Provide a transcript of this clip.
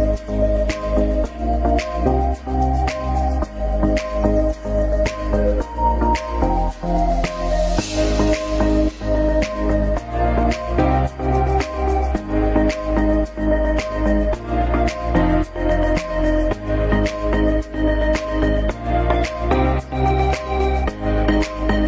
(no speech)